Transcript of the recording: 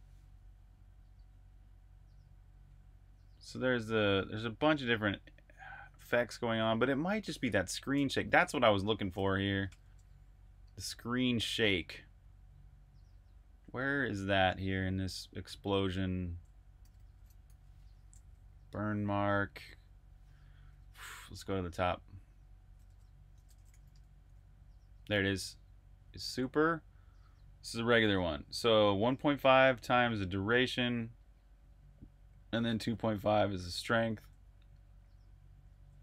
So there's a bunch of different effects going on, but it might just be that screen shake. That's what I was looking for here. The screen shake. Where is that here in this explosion? Burn mark. Let's go to the top. There it is. It's super. This is a regular one. So 1.5 times the duration. And then 2.5 is the strength.